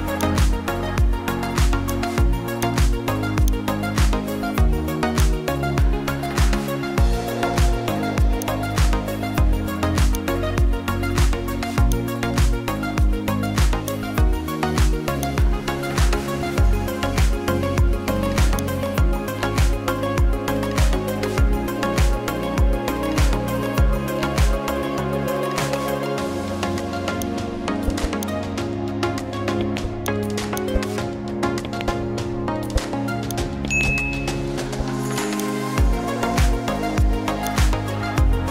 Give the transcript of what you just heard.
(no speech)